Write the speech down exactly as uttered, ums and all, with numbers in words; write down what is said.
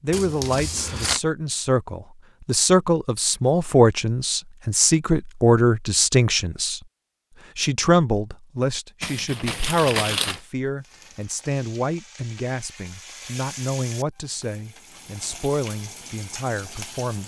They were the lights of a certain circle, the circle of small fortunes and secret order distinctions. She trembled lest she should be paralyzed with fear and stand white and gasping, not knowing what to say, and spoiling the entire performance.